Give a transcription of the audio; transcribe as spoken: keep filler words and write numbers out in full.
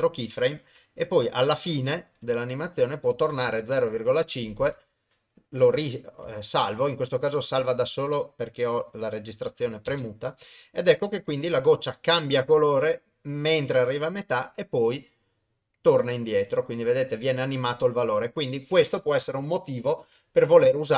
keyframe e poi alla fine dell'animazione può tornare zero virgola cinque, lo risalvo, in questo caso salva da solo perché ho la registrazione premuta, ed ecco che quindi la goccia cambia colore mentre arriva a metà e poi torna indietro, quindi vedete viene animato il valore. Quindi questo può essere un motivo per voler usare